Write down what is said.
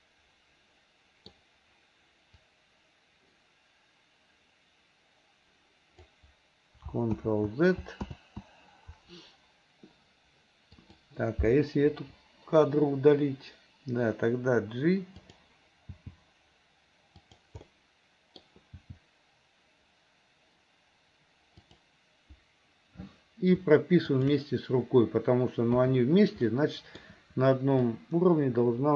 Ctrl-Z. Так, а если эту кадру удалить? Да, тогда G. И прописываю вместе с рукой, потому что они вместе, значит на одном уровне должна